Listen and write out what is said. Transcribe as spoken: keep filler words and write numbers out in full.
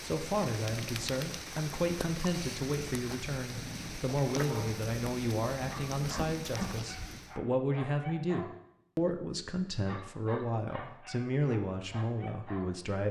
So far as I am concerned, I'm quite contented to wait for your return, the more willingly that I know you are acting on the side of justice. But what would you have me do? Fort was content for a while to merely watch Mona, who was driving